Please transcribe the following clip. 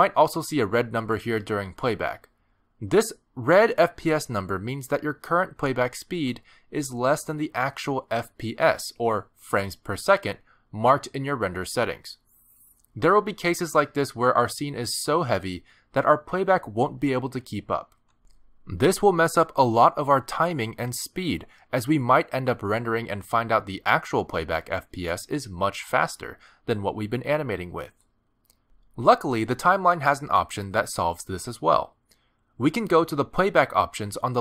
You might also see a red number here during playback. This red FPS number means that your current playback speed is less than the actual FPS, or frames per second, marked in your render settings. There will be cases like this where our scene is so heavy that our playback won't be able to keep up. This will mess up a lot of our timing and speed, as we might end up rendering and find out the actual playback FPS is much faster than what we've been animating with. Luckily, the timeline has an option that solves this as well. We can go to the playback options on the